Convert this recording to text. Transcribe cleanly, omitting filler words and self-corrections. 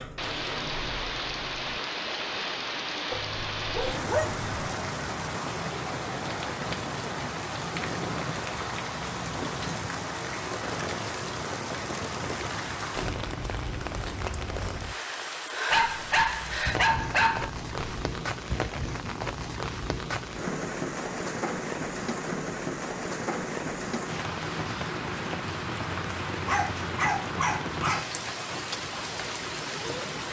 (no speech)